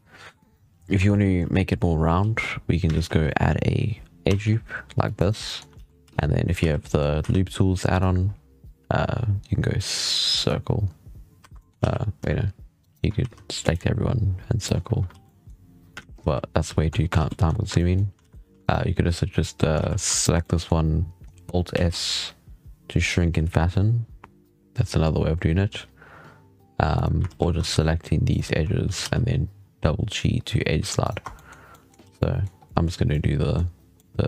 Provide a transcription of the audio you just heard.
If you want to make it more round, we can just go add a edge loop like this. And then if you have the loop tools add-on, you can go circle. You could select everyone and circle, but that's way too time consuming. You could also just select this one, Alt S to shrink and fatten. That's another way of doing it. Or just selecting these edges and then double G to edge slide. So I'm just going to do the